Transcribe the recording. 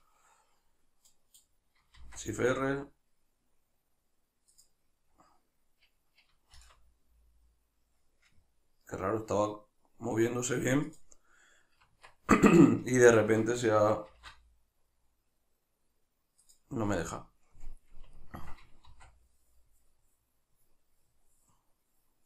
CFR. Qué raro, estaba moviéndose bien. Y de repente no me deja.